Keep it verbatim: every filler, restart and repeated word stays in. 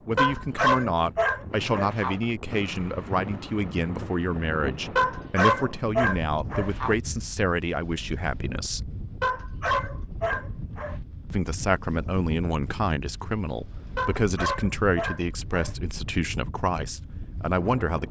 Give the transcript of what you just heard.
Whether you can come or not, I shall not have any occasion of writing to you again before your marriage, and therefore tell you now that with great sincerity I wish you happiness. Having the sacrament only in one kind is criminal, because it is contrary to the expressed institution of Christ, and I wonder how the